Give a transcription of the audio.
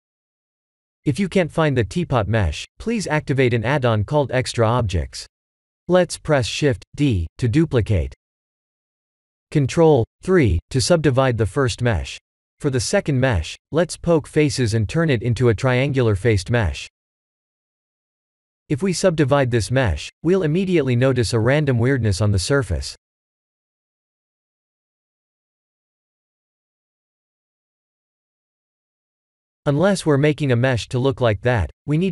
If you can't find the teapot mesh, please activate an add-on called Extra Objects. Let's press Shift-D to duplicate. Ctrl-3 to subdivide the first mesh. For the second mesh, let's poke faces and turn it into a triangular faced mesh. If we subdivide this mesh, we'll immediately notice a random weirdness on the surface. Unless we're making a mesh to look like that, we need